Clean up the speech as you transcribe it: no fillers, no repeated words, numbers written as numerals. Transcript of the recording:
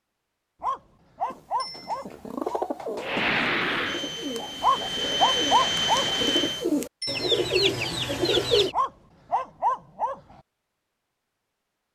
(no speech)